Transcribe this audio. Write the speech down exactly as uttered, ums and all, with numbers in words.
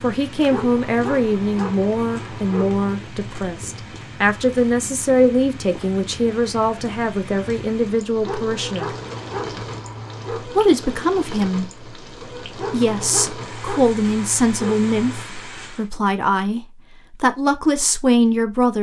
for he came home every evening more and more depressed. After the necessary leave-taking which he had resolved to have with every individual parishioner. What has become of him? Yes, cold and insensible nymph, replied I, that luckless swain your brother